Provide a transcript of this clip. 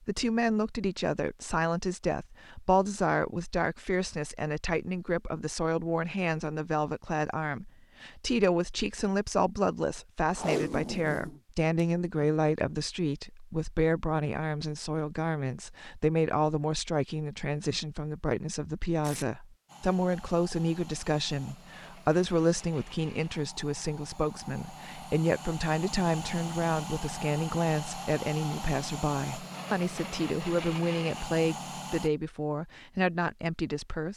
The two men looked at each other, silent as death, Baldassare with dark fierceness and a tightening grip of the soiled, worn hands on the velvet-clad arm. Tito with cheeks and lips all bloodless, fascinated by terror. Standing in the grey light of the street, with bare brawny arms and soiled garments, they made all the more striking the transition from the brightness of the piazza. Some were in close and eager discussion. Others were listening with keen interest to a single spokesman, and yet from time to time turned round with a scanning glance at any new passer-by. Funny, said Tito, who had been winning at play the day before, and had not emptied his purse.